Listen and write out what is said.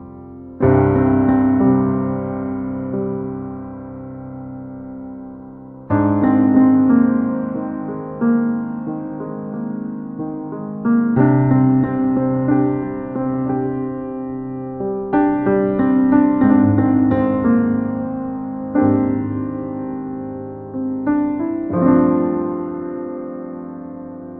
(no speech)